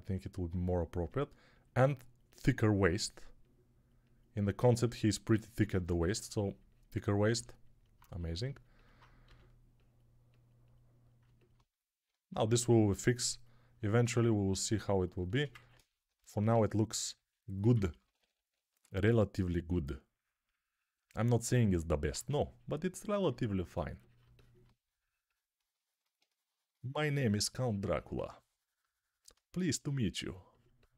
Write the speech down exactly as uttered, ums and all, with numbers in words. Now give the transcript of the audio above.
I think it would be more appropriate. And thicker waist. In the concept, he's pretty thick at the waist, so thicker waist, amazing. Now this we will fix. Eventually we will see how it will be. For now it looks good, relatively good. I'm not saying it's the best, no, but it's relatively fine. My name is Count Dracula. Pleased to meet you.